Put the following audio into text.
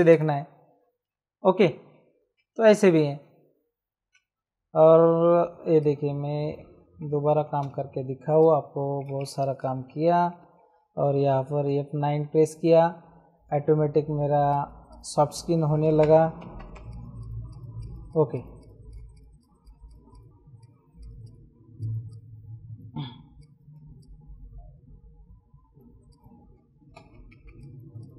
देखना है। ओके, तो ऐसे भी है। और ये देखिए, मैं दोबारा काम करके दिखाऊँ आपको। बहुत सारा काम किया और यहाँ पर F9 प्रेस किया, ऑटोमेटिक मेरा सॉफ्ट स्क्रीन होने लगा। ओके,